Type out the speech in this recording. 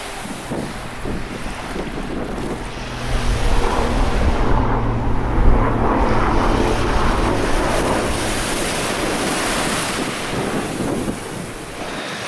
(no speech)